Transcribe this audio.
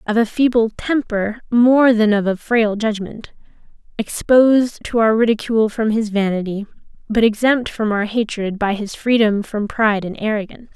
of a feeble temper more than of a frail judgment, exposed to our ridicule from his vanity, but exempt from our hatred by his freedom from pride and arrogance.